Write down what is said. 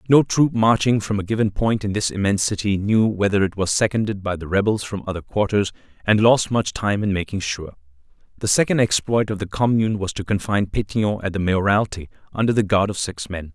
No troop marching from a given point in this immense city knew whether it was seconded by the rebels from other quarters and lost much time in making sure. The second exploit of the Commune was to confine Pétion at the mayoralty under the guard of 6 men.